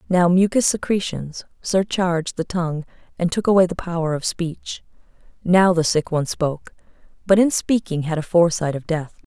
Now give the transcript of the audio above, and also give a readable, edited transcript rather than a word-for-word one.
Now mucus secretions surcharged the tongue and took away the power of speech. Now the sick one spoke, but in speaking had a foresight of death.